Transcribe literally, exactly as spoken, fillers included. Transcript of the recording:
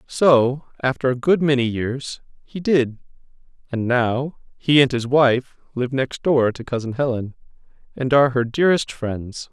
So, after a good many years, he did. And now, he and his wife live next door to Cousin Helen, and are her dearest friends.